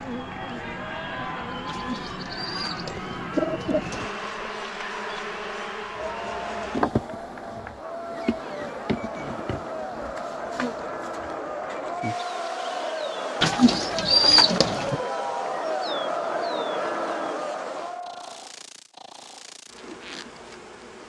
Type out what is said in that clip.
(no speech)